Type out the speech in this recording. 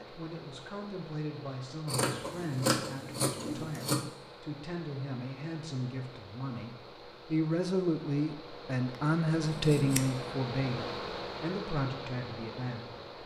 when it was contemplated by some of his friends after his retirement to tender him a handsome gift of money, he resolutely and unhesitatingly forbade it, and the project had to be abandoned.